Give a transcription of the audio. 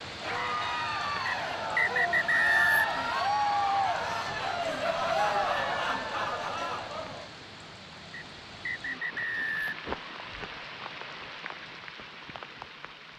(no speech)